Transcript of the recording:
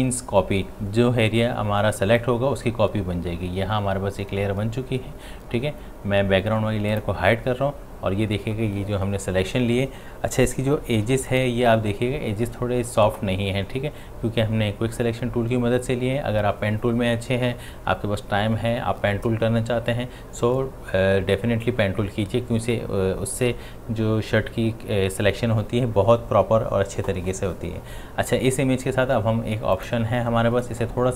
Copy जो area हमारा select होगा उसकी कॉपी बन जाएगी। यहाँ हमारे पास एक लेयर बन चुकी है, ठीक है। मैं बैकग्राउंड वाली लेयर को हाइड कर रहा हूँ और ये देखिएगा ये जो हमने सिलेक्शन लिए। अच्छा, इसकी जो एजेस है ये आप देखिएगा एजेस थोड़े सॉफ्ट नहीं है, ठीक है, क्योंकि हमने क्विक सिलेक्शन टूल की मदद से लिए हैं। अगर आप पेन टूल में अच्छे हैं, आपके पास टाइम है, आप पेन टूल करना चाहते हैं, सो डेफिनेटली पेन टूल कीजिए, क्योंकि उससे जो शर्ट की सिलेक्शन होती है बहुत प्रॉपर और अच्छे तरीके से होती है। अच्छा, इस इमेज के साथ अब हम एक ऑप्शन है हमारे पास, इसे थोड़ा